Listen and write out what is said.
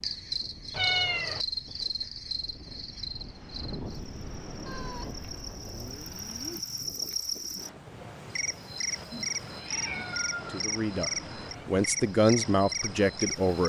To the redoubt, whence the gun's mouth projected over